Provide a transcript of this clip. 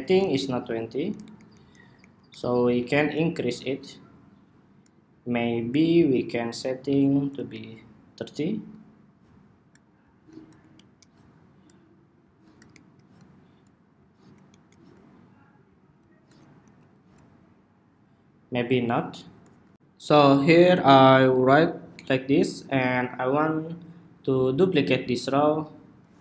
I think it's not 20, so we can increase it. Maybe we can setting to be 30. Maybe not. So here I write like this, and I want to duplicate this row.